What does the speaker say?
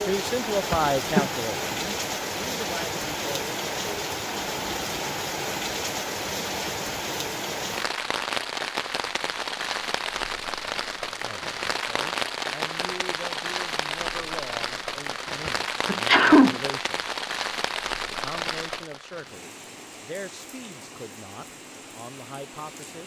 To simplify calculation, we divide it and knew that he was never wrong 8 minutes in combination of circles. Their speeds could not, on the hypothesis